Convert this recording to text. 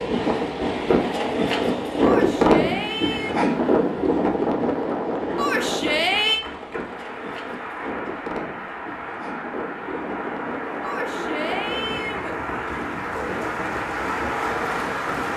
(no speech)